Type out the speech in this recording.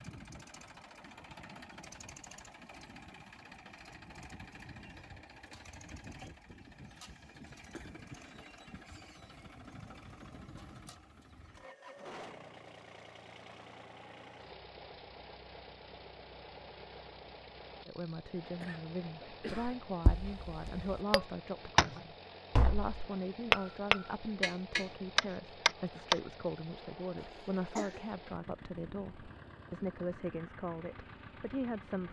Where my two gentlemen were living, but I inquired until at last I dropped the question. At last one evening I was driving up and down Torquay Terrace, as the street was called in which they boarded, when I saw a cab drive up to their door. As Nicholas Higgins called it, but he had some